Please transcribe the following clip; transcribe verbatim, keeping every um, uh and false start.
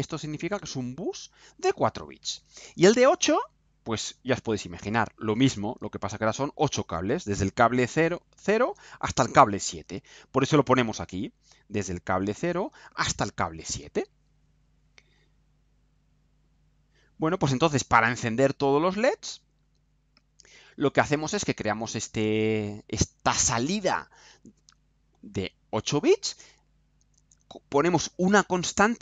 Esto significa que es un bus de cuatro bits. Y el de ocho, pues ya os podéis imaginar, lo mismo, lo que pasa que ahora son ocho cables, desde el cable cero, cero hasta el cable siete. Por eso lo ponemos aquí, desde el cable cero hasta el cable siete. Bueno, pues entonces para encender todos los L E Ds, lo que hacemos es que creamos este, esta salida de ocho bits, ponemos una constante